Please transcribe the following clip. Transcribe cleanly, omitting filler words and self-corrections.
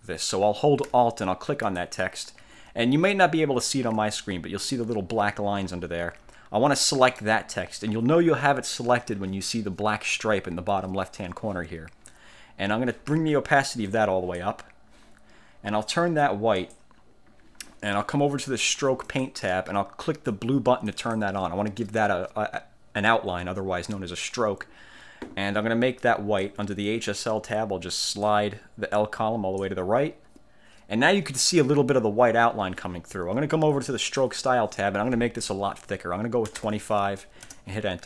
this. So I'll hold Alt and I'll click on that text. And you may not be able to see it on my screen, but you'll see the little black lines under there. I want to select that text, and you'll know you'll have it selected when you see the black stripe in the bottom left-hand corner here. And I'm going to bring the opacity of that all the way up. And I'll turn that white. And I'll come over to the Stroke Paint tab, and I'll click the blue button to turn that on. I want to give that an outline, otherwise known as a stroke. And I'm going to make that white. Under the HSL tab, I'll just slide the L column all the way to the right. And now you can see a little bit of the white outline coming through. I'm going to come over to the Stroke Style tab, and I'm going to make this a lot thicker. I'm going to go with 25 and hit Enter.